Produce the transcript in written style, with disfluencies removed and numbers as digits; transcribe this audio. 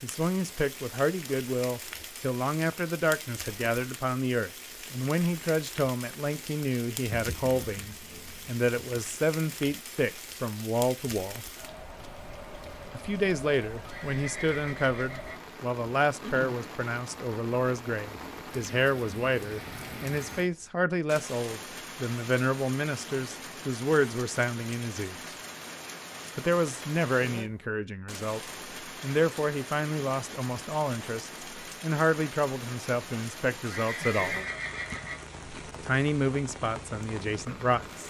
He swung his pick with hearty goodwill till long after the darkness had gathered upon the earth, and when he trudged home at length he knew he had a coal vein, and that it was 7 feet thick from wall to wall. A few days later, when he stood uncovered while the last prayer was pronounced over Laura's grave, his hair was whiter, and his face hardly less old than the venerable minister's whose words were sounding in his ears. But there was never any encouraging result, and therefore he finally lost almost all interest and hardly troubled himself to inspect results at all. Tiny moving spots on the adjacent rocks,